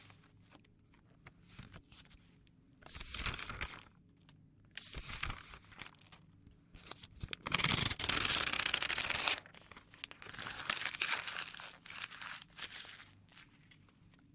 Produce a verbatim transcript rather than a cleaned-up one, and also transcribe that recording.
(no speech)